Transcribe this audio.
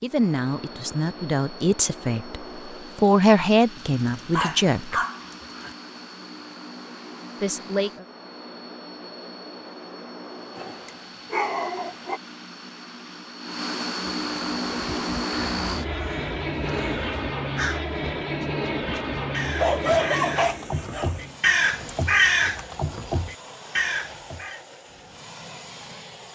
Even now, it was not without its effect, for her head came up with a jerk. This lake